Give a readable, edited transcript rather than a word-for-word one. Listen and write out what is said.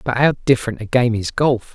But how different a game is golf?